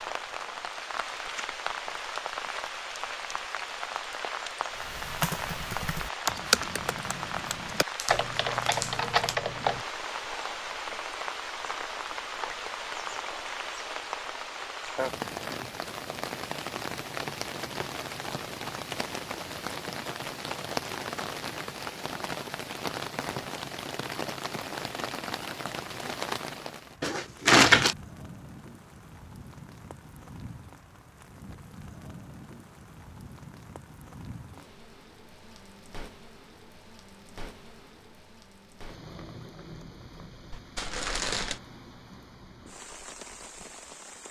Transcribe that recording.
(no speech)